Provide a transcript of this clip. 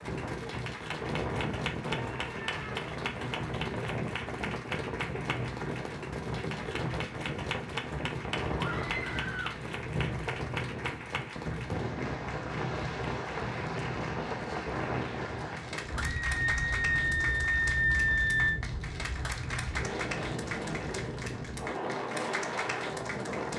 (no speech)